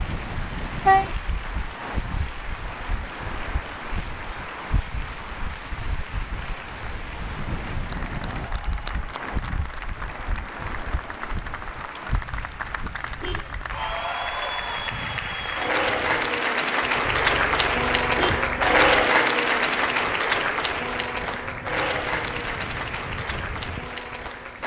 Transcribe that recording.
Okay.